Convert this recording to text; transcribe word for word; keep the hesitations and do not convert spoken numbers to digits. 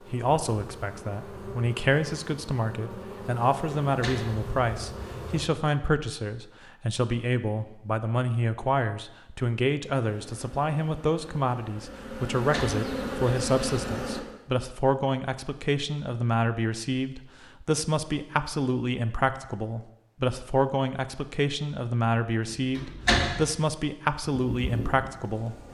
He also expects that, when he carries his goods to market and offers them at a reasonable price, he shall find purchasers, and shall be able, by the money he acquires, to engage others to supply him with those commodities which are requisite for his subsistence. But if the foregoing explication of the matter be received, this must be absolutely impracticable. But if the foregoing explication of the matter be received, this must be absolutely impracticable.